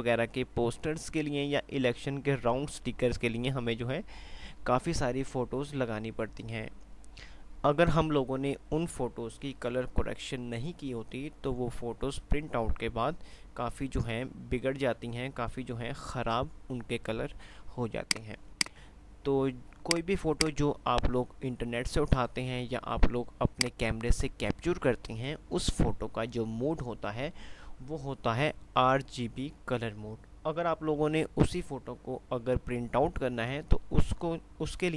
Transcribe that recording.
वगैरह के पोस्टर्स के लिए या इलेक्शन के राउंड स्टिकर्स के लिए हमें जो है काफ़ी सारी फ़ोटोज़ लगानी पड़ती हैं। अगर हम लोगों ने उन फ़ोटोज़ की कलर करेक्शन नहीं की होती तो वो फ़ोटोज़ प्रिंट आउट के बाद काफ़ी जो हैं बिगड़ जाती हैं, काफ़ी जो हैं ख़राब उनके कलर हो जाते हैं। तो कोई भी फ़ोटो जो आप लोग इंटरनेट से उठाते हैं या आप लोग अपने कैमरे से कैप्चर करते हैं, उस फ़ोटो का जो मोड होता है वो होता है RGB कलर मोड। अगर आप लोगों ने उसी फ़ोटो को अगर प्रिंट आउट करना है तो उसके लिए